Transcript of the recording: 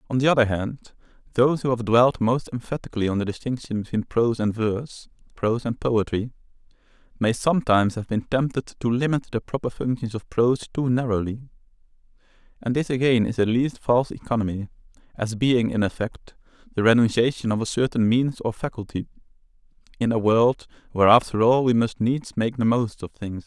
On the other hand, those who have dwelt most emphatically on the distinction between prose and verse, prose and poetry, may sometimes have been tempted to limit the proper functions of prose too narrowly. And this again is at least false economy, as being in effect the renunciation of a certain means or faculty, in a world where after all we must needs make the most of things.